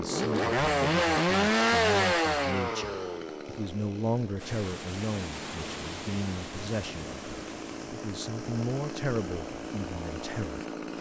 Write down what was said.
So nature. It was no longer terror alone which was gaining possession of her. It was something more terrible even than terror.